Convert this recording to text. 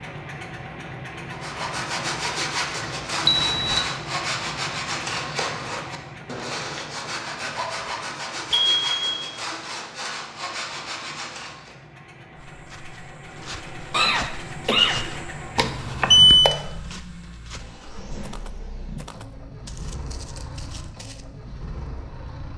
(no speech)